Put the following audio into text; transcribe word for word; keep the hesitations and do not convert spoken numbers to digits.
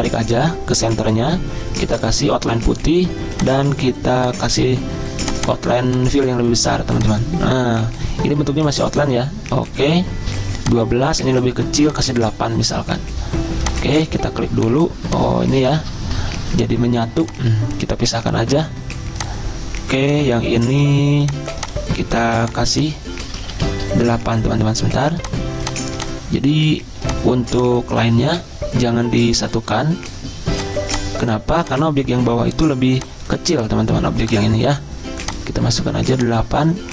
tarik aja ke senternya, kita kasih outline putih dan kita kasih outline fill yang lebih besar teman-teman. Nah ini bentuknya masih outline ya. Oke, dua belas, ini lebih kecil, kasih delapan misalkan. Oke, kita klik dulu. Oh ini ya, jadi menyatu. Kita pisahkan aja. Oke, yang ini kita kasih delapan teman-teman. Sebentar. Jadi untuk lainnya jangan disatukan. Kenapa? Karena objek yang bawah itu lebih kecil teman-teman, objek yang ini ya. Kita masukkan aja delapan.